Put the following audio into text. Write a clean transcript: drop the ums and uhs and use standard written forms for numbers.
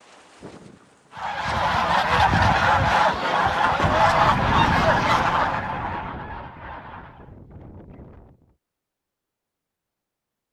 (no speech)